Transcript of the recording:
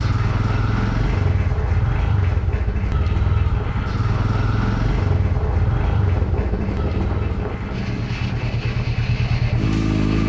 (no speech)